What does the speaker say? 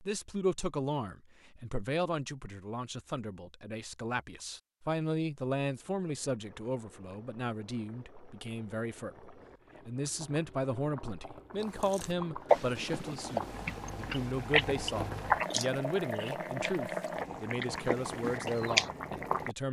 This Pluto took alarm, and prevailed on Jupiter to launch a thunderbolt at Aesculapius. Finally, the lands formerly subject to overflow, but now redeemed, became very fertile. And this is meant by the Horn of Plenty. Men called him but a shiftless youth, whom no good they saw, and yet unwittingly, in truth, they made his careless words their law. The term